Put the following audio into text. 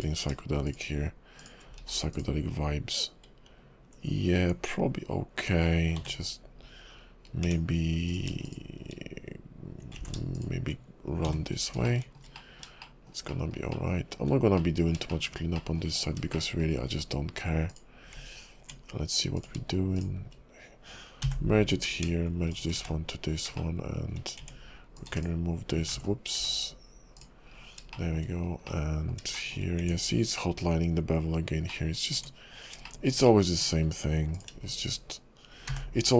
Getting psychedelic here. Psychedelic vibes. Yeah, probably okay. Just maybe run this way. It's gonna be alright. I'm not gonna be doing too much cleanup on this side because really I just don't care. Let's see what we're doing. Merge it here, merge this one to this one, and we can remove this. Whoops. There we go. And here, yeah, see, it's hotlining the bevel again here. It's always the same thing. It's always